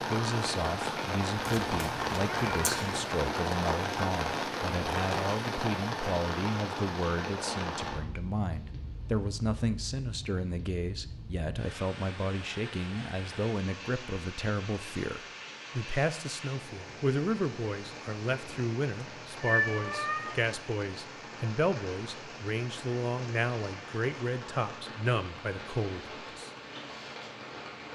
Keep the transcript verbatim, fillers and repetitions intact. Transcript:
It was a soft, musical beat, like the distant stroke of a mellowed gong, but it had all the pleading quality of the word it seemed to bring to mind. There was nothing sinister in the gaze, yet I felt my body shaking as though in the grip of a terrible fear. We passed a snowfield where the river boys are left through winter. Spar boys, gas boys, and bell boys ranged along now like great red tops, numbed by the cold.